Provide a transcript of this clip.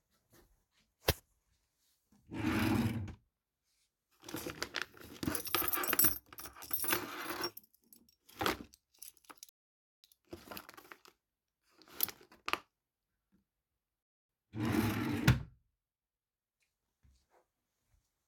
(no speech)